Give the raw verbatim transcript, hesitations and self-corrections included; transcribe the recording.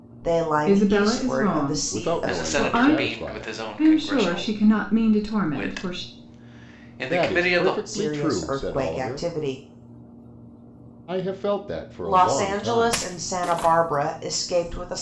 They lie eastward of the sea. As the senator beamed with his own congressional wit. I am sure she cannot mean to torment, for she... In the committee of the serious earthquake activity. I have felt that for a long time. Los Angeles and Santa Barbara escaped with a